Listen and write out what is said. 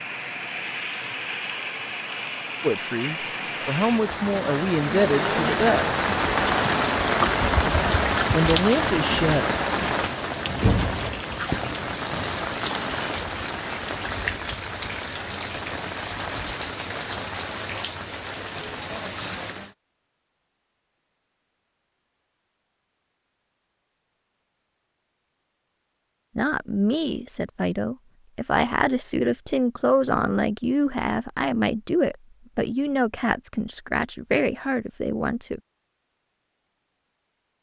Poetry. So how much more are we indebted to the best? When the lamp is shattered, "Not me," said Fido. "If I had a suit of tin clothes on like you have, I might do it. But you know cats can scratch very hard if they want to."